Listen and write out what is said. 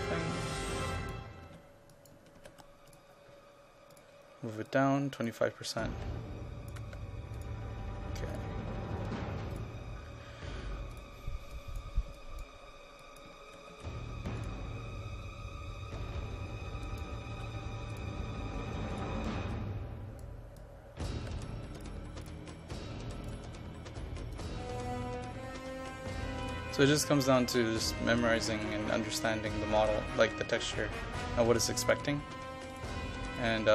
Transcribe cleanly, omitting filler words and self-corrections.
Move it down 25%. Okay. So it just comes down to just memorizing and understanding the model, like the texture and what it's expecting. And